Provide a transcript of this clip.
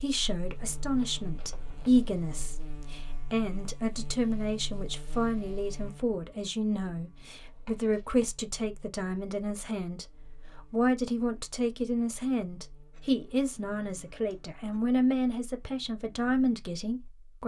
He showed astonishment, eagerness, and a determination which finally led him forward, as you know, with the request to take the diamond in his hand. Why did he want to take it in his hand? He is known as a collector, and when a man has a passion for diamond getting,